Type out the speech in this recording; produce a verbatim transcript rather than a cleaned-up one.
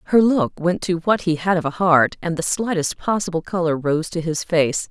Her look went to what he had of a heart, and the slightest possible color rose to his face.